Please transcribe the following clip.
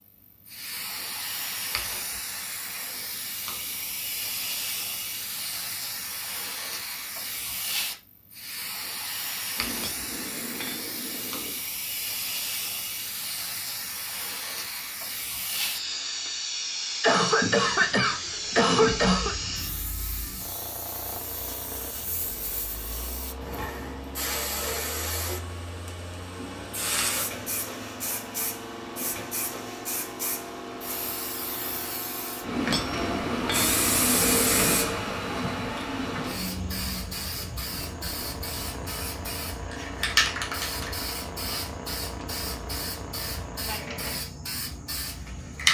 (no speech)